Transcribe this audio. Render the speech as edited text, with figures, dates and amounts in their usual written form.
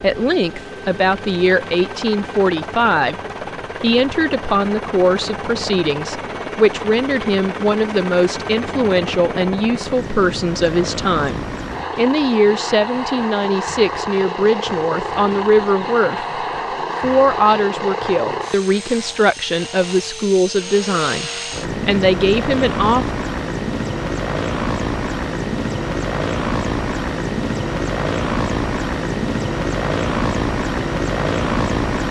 At length, about the year 1845, he entered upon the course of proceedings which rendered him one of the most influential and useful persons of his time. In the year 1796, near Bridgenorth on the River Worth, 4 otters were killed, the reconstruction of the schools of design, and they gave him an offer.